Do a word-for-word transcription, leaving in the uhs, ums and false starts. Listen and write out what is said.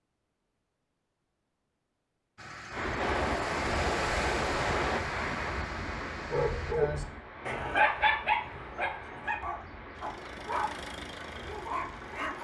Uh,